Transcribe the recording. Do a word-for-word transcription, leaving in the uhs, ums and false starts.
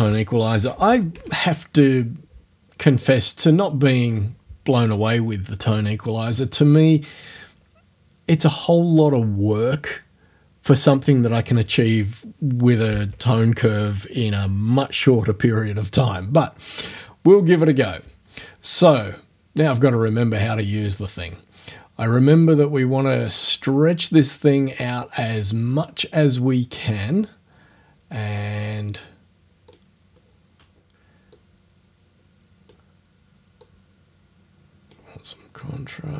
an Equalizer. I have to confess to not being blown away with the Tone Equalizer. To me, it's a whole lot of work for something that I can achieve with a tone curve in a much shorter period of time, but we'll give it a go. So now I've got to remember how to use the thing. I remember that we want to stretch this thing out as much as we can, and some contrast.